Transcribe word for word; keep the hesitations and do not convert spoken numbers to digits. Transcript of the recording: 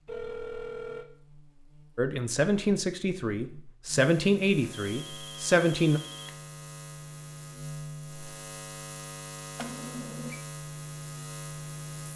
in seventeen sixty-three, seventeen eighty-three, seventeen...